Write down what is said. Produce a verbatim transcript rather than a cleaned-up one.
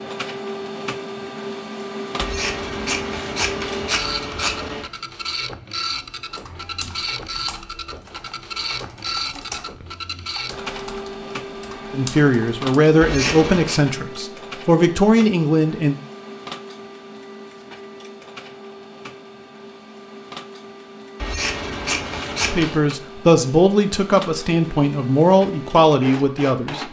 Inferiors were rather as open eccentrics. For Victorian England and papers thus boldly took up a standpoint of moral equality with the others.